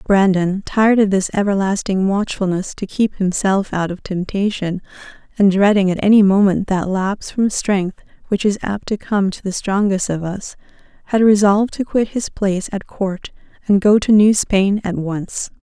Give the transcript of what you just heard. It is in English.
Brandon, tired of this everlasting watchfulness to keep himself out of temptation, and dreading at any moment that lapse from strength which is apt to come to the strongest of us, had resolved to quit his place at court and go to New Spain at once.